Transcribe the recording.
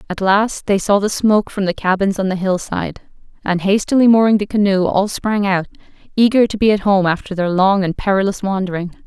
At last they saw the smoke from the cabins on the hillside, and hastily mooring the canoe, all sprang out, eager to be at home after their long and perilous wandering.